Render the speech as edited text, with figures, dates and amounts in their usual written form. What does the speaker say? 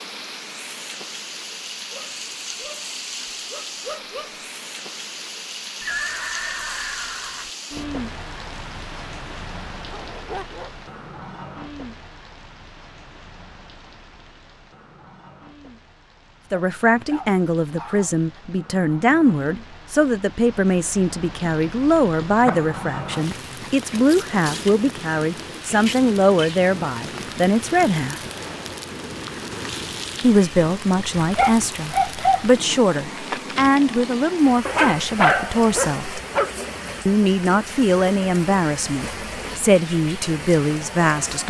The refracting angle of the prism be turned downward so that the paper may seem to be carried lower by the refraction, its blue half will be carried something lower thereby than its red half. He was built much like Astra, but shorter and with a little more flesh about the torso. "You need not feel any embarrassment," said he to Billy's vast astonishment.